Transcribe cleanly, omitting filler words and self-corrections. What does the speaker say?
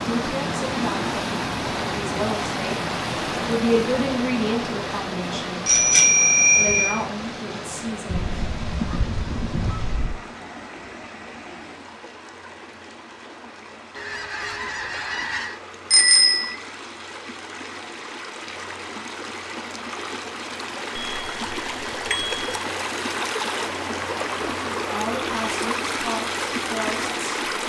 nutrients and non-protein, as well as fat, will be a good ingredient to the combination. Later on, we can season it.